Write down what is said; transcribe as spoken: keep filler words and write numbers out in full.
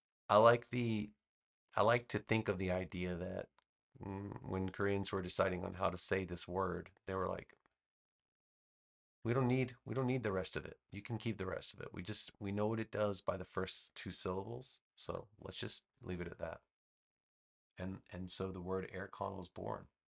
I like the I like to think of the idea that mm, when Koreans were deciding on how to say this word, they were like, we don't need we don't need the rest of it. You can keep the rest of it. We just we know what it does by the first two syllables, so let's just leave it at that. And and so the word aircon was born.